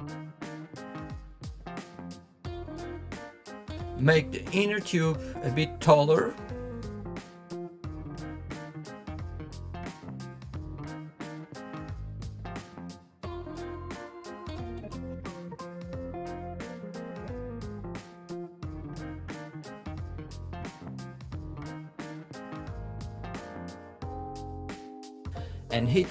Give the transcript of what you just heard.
Make the inner tube a bit taller. And hit